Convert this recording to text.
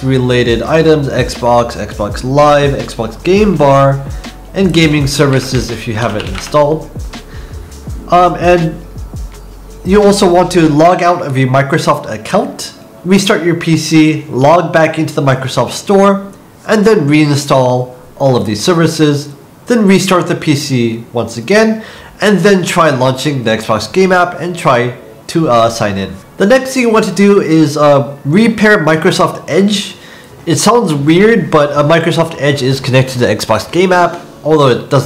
related items, Xbox, Xbox Live, Xbox Game Bar, and gaming services if you have it installed. And you also want to log out of your Microsoft account, restart your PC, log back into the Microsoft Store, and then reinstall all of these services, then restart the PC once again, and then try launching the Xbox Game app and try to sign in. The next thing you want to do is repair Microsoft Edge. It sounds weird, but Microsoft Edge is connected to the Xbox Game app, although it doesn't